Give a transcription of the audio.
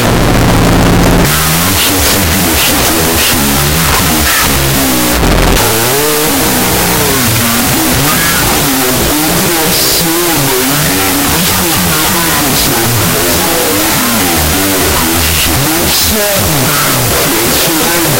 (no speech)